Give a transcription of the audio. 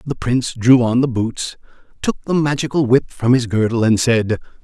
The prince drew on the boots, took the magical whip from his girdle, and said,